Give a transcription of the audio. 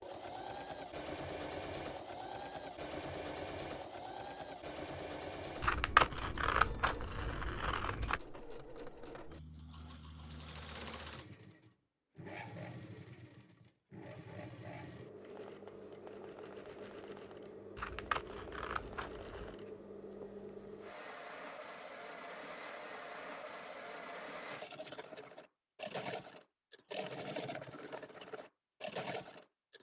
(no speech)